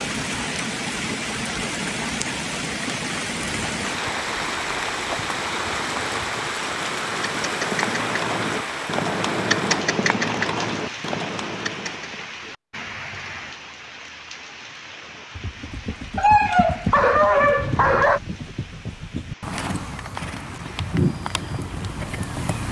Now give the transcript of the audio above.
(no speech)